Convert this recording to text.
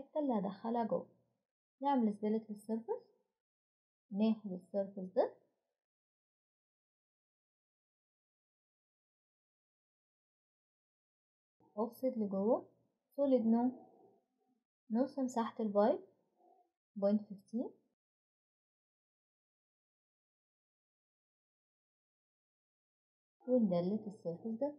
الحتة اللي هدخلها جوه. نعمل سبلت للسيرفس، ناخد السيرفس ده اوفست لجوه سوليد نو، نص مساحة البايب 0.15. وندلت السيرفس ده.